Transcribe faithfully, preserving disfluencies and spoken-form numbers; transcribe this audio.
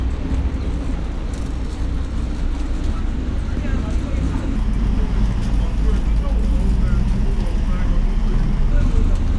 (no speech)